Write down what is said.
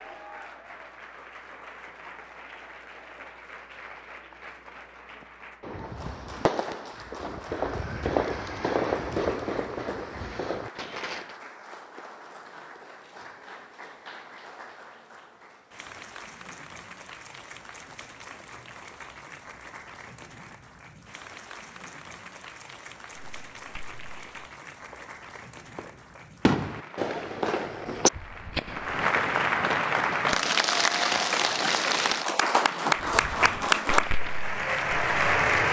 (no speech)